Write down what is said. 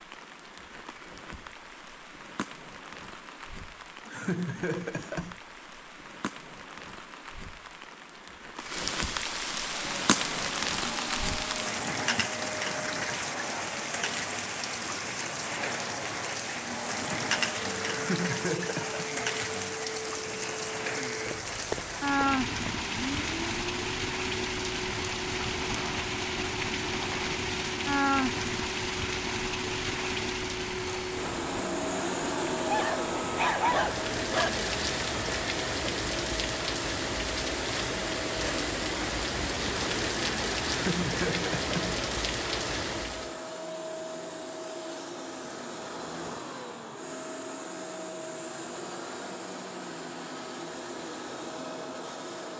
Ah, ah,